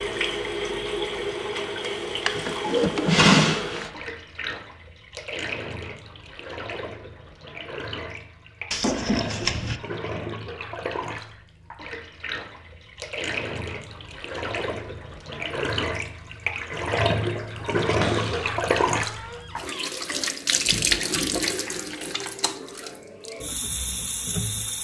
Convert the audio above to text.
(no speech)